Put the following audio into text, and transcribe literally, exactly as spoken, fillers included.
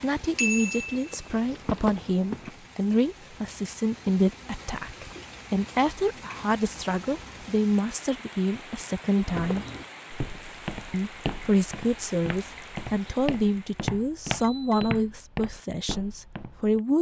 Natty immediately sprang upon him, and Ring assisted in the attack, and after a hard struggle they mastered him a second time. For his good service, and told him to choose some one of his possessions, for he would